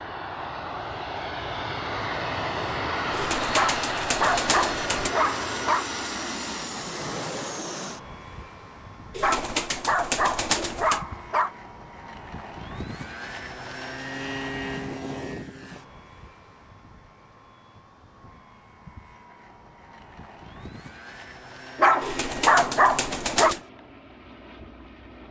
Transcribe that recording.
(no speech)